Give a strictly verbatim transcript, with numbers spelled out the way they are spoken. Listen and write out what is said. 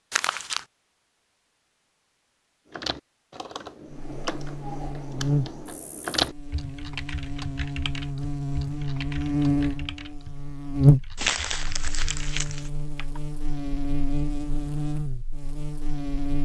(no speech)